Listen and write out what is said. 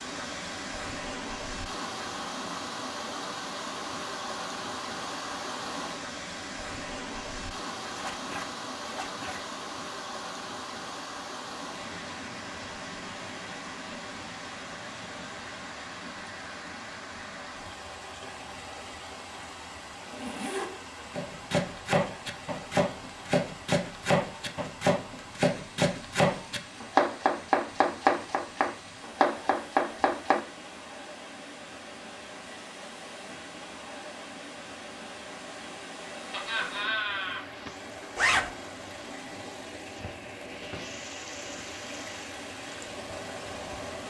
(no speech)